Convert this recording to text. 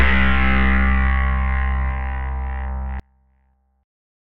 (no speech)